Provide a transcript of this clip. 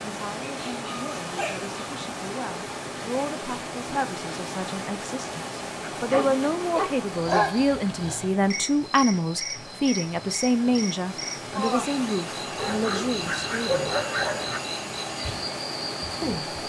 All the practical purposes of such an existence, but they were no more capable of real intimacy than two animals feeding at the same manger, under the same roof, in a luxurious freedom.